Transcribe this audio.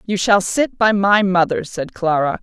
"You shall sit by my mother," said Clara.